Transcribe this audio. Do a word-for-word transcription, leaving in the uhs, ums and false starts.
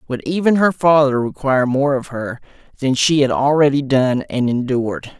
would even her father require more of her than she had already done and endured.